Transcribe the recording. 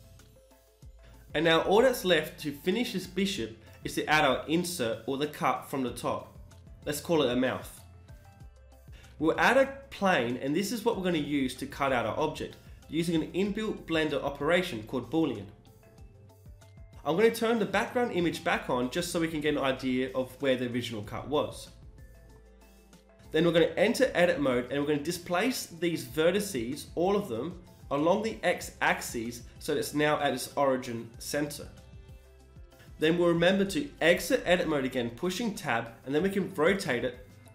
And now all that's left to finish this bishop is to add our insert or the cut from the top. Let's call it a mouth. We'll add a plane, and this is what we're going to use to cut out our object, using an inbuilt Blender operation called Boolean. I'm going to turn the background image back on just so we can get an idea of where the original cut was. Then we're going to enter edit mode and we're going to displace these vertices, all of them, along the x-axis so that it's now at its origin center. Then we'll remember to exit edit mode again, pushing tab, and then we can rotate it